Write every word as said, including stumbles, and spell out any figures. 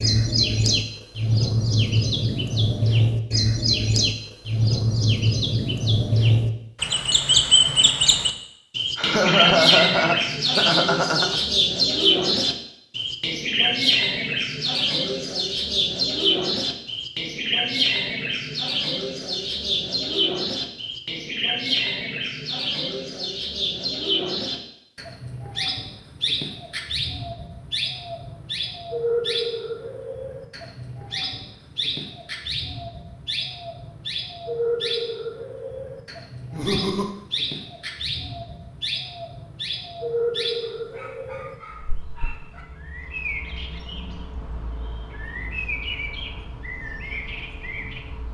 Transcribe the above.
(no speech)